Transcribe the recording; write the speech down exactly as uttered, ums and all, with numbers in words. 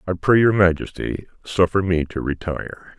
I pray your majesty, suffer me to retire.